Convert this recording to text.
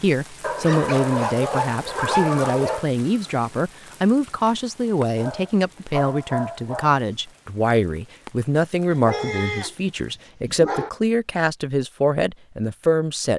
Here, somewhat late in the day perhaps, perceiving that I was playing eavesdropper, I moved cautiously away and taking up the pail returned to the cottage. Wiry, with nothing remarkable in his features, except the clear cast of his forehead and the firm set